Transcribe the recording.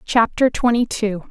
Chapter 22.